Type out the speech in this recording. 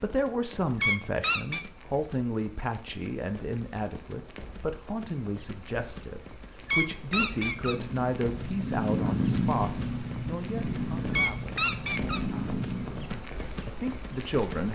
But there were some confessions, haltingly patchy and inadequate, but hauntingly suggestive, which DC could neither piece out on the spot, nor yet unravel. I think the children